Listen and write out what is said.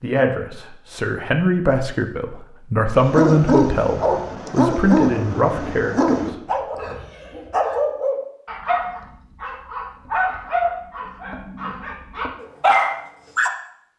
The address, Sir Henry Baskerville, Northumberland Hotel, was printed in rough characters.